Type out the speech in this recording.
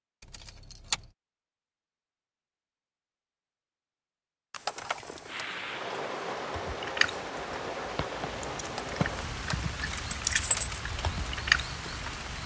(no speech)